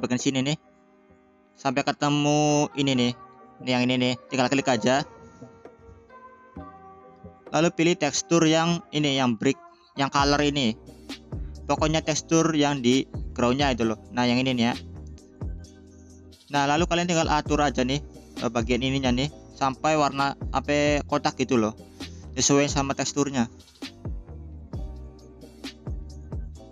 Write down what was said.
bagian sini nih sampai ketemu ini nih, yang ini nih, tinggal klik aja. Lalu pilih tekstur yang ini, yang brick, yang color ini. Pokoknya tekstur yang di groundnya itu loh. Nah yang ini nih ya. Nah lalu kalian tinggal atur aja nih bagian ininya nih sampai warna kotak gitu loh, sesuai sama teksturnya.